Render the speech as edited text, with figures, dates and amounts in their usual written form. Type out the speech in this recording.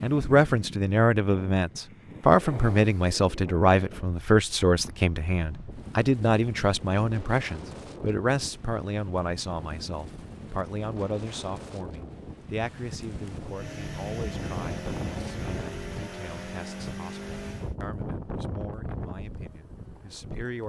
and with reference to the narrative of events. Far from permitting myself to derive it from the first source that came to hand, I did not even trust my own impressions, but it rests partly on what I saw myself, partly on what others saw for me. The accuracy of the report being always tried by the most detailed tests possible. Armament was more, in my opinion, his superior